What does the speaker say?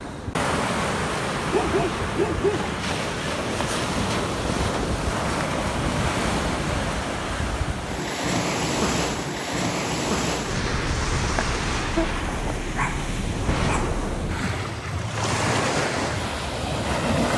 (no speech)